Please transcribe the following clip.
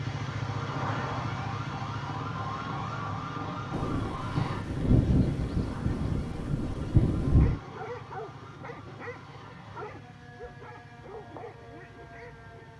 (no speech)